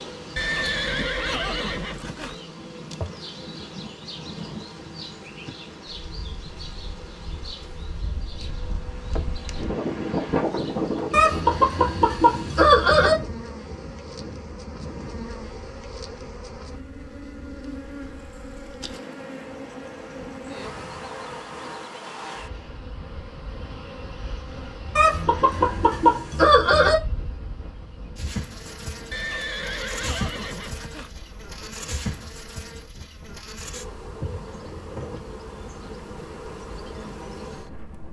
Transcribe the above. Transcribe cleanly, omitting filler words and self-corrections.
(no speech)